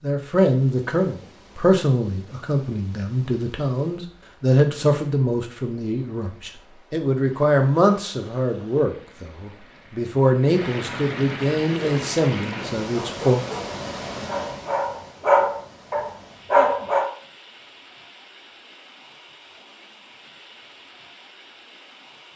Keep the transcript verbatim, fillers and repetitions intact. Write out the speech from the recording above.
Their friend the colonel personally accompanied them to the towns that had suffered the most from the eruption. It would require months of hard work, though, before Naples could regain a semblance of its former.